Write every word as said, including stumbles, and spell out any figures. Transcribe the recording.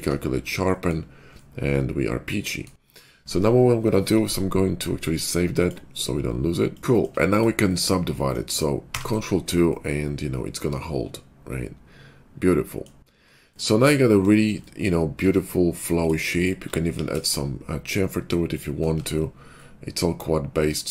calculate sharpen, and we are peachy. So now what I'm going to do is I'm going to actually save that so we don't lose it. Cool. And now we can subdivide it. So control two, and you know, it's going to hold, right? Beautiful. So now you got a really, you know, beautiful flowy shape. You can even add some uh, chamfer to it if you want to. It's all quad based,